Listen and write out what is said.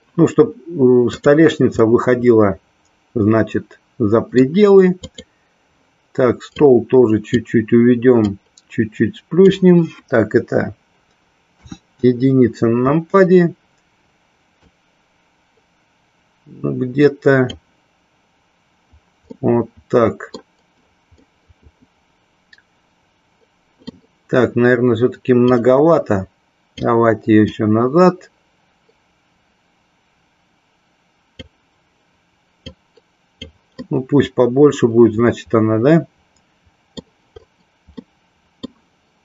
Ну, чтобы столешница выходила, значит, за пределы. Так, стол тоже чуть-чуть уведем, чуть-чуть сплюснем. Так, это единица на нампаде. Ну, где-то вот так. Так, наверное, все-таки многовато. Давайте ее еще назад. Ну, пусть побольше будет, значит, она, да?